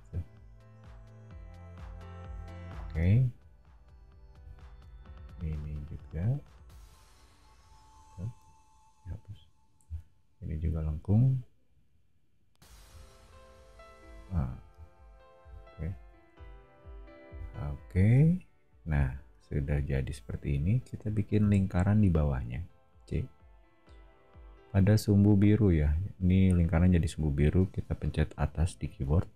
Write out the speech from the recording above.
Oke. Ini juga dihapus. Ini juga lengkung. Oke. Nah, sudah jadi seperti ini. Kita bikin lingkaran di bawahnya. C. Pada sumbu biru ya. Ini lingkaran jadi sumbu biru. Kita pencet atas di keyboard.